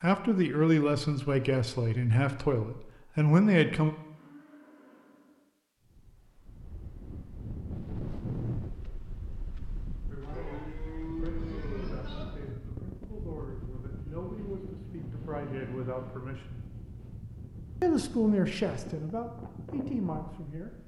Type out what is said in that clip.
After the early lessons by Gaslight in Half Toilet, and when they had come... Nobody was to speak to Friday without permission. I have a school near Sheston, about 18 miles from here.